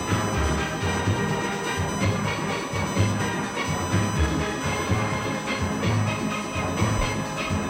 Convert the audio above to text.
(no speech)